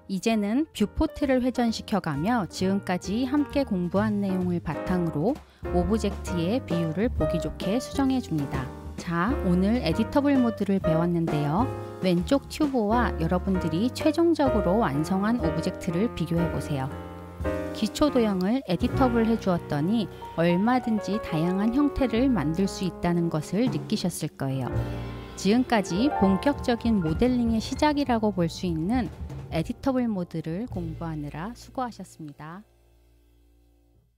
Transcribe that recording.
이제는 뷰포트를 회전시켜가며 지금까지 함께 공부한 내용을 바탕으로 오브젝트의 비율을 보기 좋게 수정해 줍니다. 자, 오늘 에디터블 모드를 배웠는데요. 왼쪽 튜브와 여러분들이 최종적으로 완성한 오브젝트를 비교해 보세요. 기초 도형을 에디터블 해주었더니 얼마든지 다양한 형태를 만들 수 있다는 것을 느끼셨을 거예요. 지금까지 본격적인 모델링의 시작이라고 볼 수 있는 에디터블 모드를 공부하느라 수고하셨습니다.